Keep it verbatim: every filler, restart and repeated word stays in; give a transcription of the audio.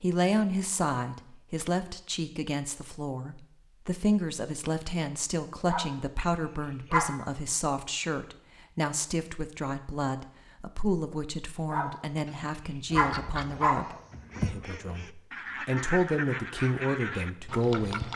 He lay on his side, his left cheek against the floor, the fingers of his left hand still clutching the powder-burned bosom of his soft shirt, now stiffed with dried blood, a pool of which had formed and then half congealed upon the rug. I hope you're drunk. And told them that the king ordered them to go away